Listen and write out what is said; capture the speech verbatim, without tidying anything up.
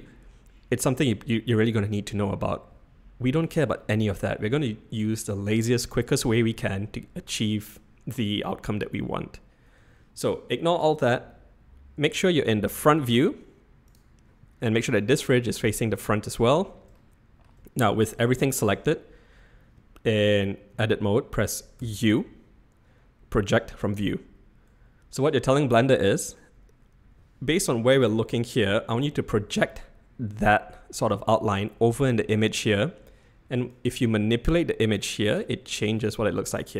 it's something you, you're really going to need to know about. We don't care about any of that. We're going to use the laziest, quickest way we can to achieve the outcome that we want. So ignore all that. Make sure you're in the front view and make sure that this fridge is facing the front as well. Now with everything selected, in edit mode, press U, project from view. So what you're telling Blender is, based on where we're looking here, I want you to project that sort of outline over in the image here. And if you manipulate the image here, it changes what it looks like here.